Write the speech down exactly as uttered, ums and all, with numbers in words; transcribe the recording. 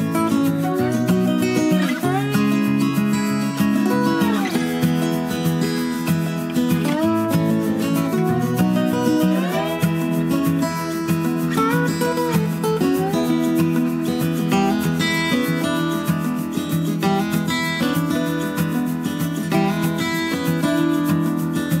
(no speech)